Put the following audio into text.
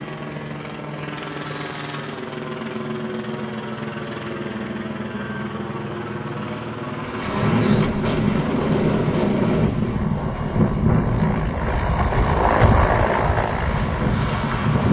(no speech)